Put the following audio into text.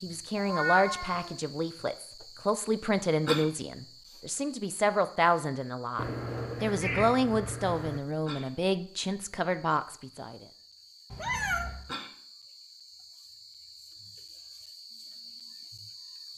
He was carrying a large package of leaflets, closely printed in Venusian. There seemed to be several thousand in the lot. There was a glowing wood stove in the room and a big, chintz-covered box beside it.